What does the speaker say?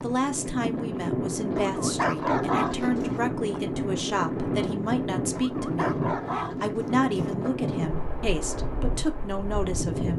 The last time we met was in Bath Street, and I turned directly into a shop that he might not speak to me. I would not even look at him, but took no notice of him.